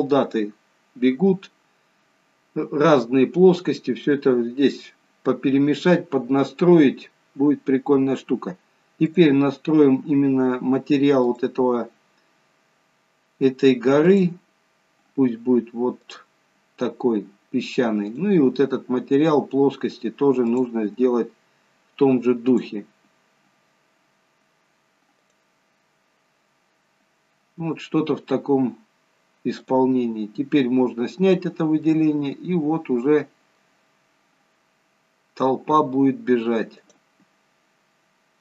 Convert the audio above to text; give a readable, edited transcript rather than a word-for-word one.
солдаты бегут, разные плоскости, все это здесь поперемешать, поднастроить, будет прикольная штука. Теперь настроим именно материал вот этой горы, пусть будет вот такой песчаный. Ну и вот этот материал плоскости тоже нужно сделать в том же духе. Вот что-то в таком исполнении. Теперь можно снять это выделение, и вот уже толпа будет бежать.